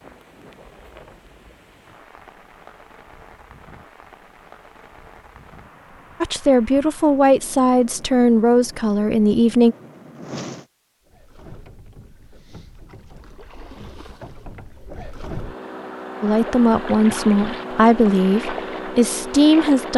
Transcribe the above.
Watch their beautiful white sides turn rose color in the evening. Light them up once more. I believe, is steam has